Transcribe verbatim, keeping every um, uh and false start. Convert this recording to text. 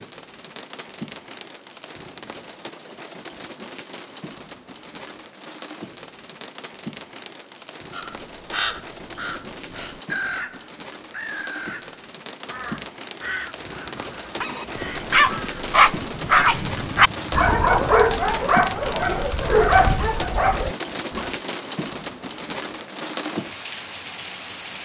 (no speech)